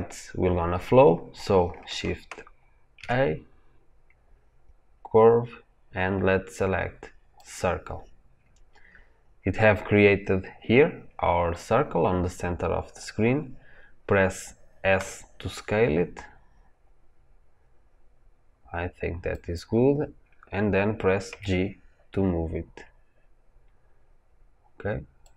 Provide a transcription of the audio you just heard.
we're gonna flow, so Shift A, curve, and let's select circle. It have created here our circle on the center of the screen. Press S to scale it. I think that is good, and then press G to move it. Okay,